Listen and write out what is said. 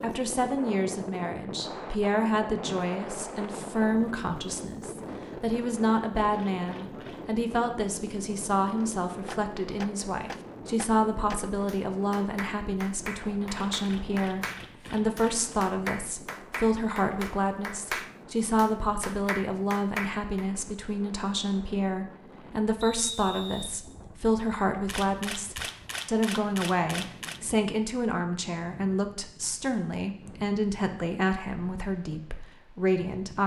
After 7 years of marriage, Pierre had the joyous and firm consciousness that he was not a bad man, and he felt this because he saw himself reflected in his wife. She saw the possibility of love and happiness between Natasha and Pierre, and the first thought of this filled her heart with gladness. She saw the possibility of love and happiness between Natasha and Pierre, and the first thought of this filled her heart with gladness. Instead of going away, sank into an armchair and looked sternly and intently at him with her deep, radiant eyes.